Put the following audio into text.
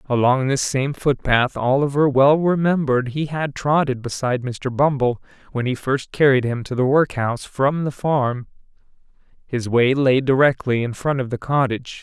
Along this same footpath Oliver well remembered he had trotted beside Mr. Bumble when he first carried him to the workhouse from the farm. His way lay directly in front of the cottage.